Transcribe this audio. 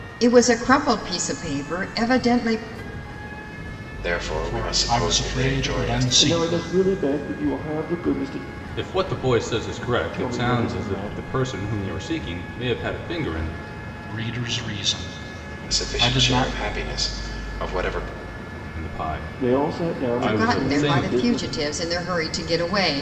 It was a crumpled piece of paper, evidently. Therefore, we must suppose you may enjoy it. No, that's really bad, but you will have the goodness to... If what the boy says is correct, it sounds as if the person whom you are seeking may have had a finger in it. Reader's reason. A sufficient share of happiness, of whatever... in the pie. They all sat down. Forgotten there by the fugitives in their hurry to get away.